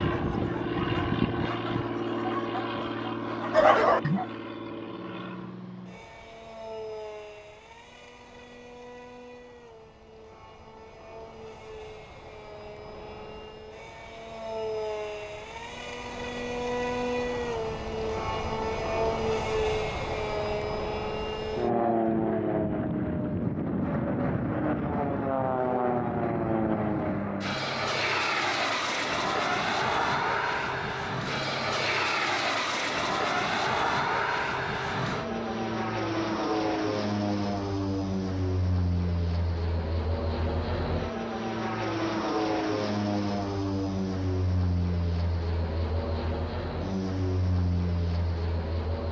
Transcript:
(no speech)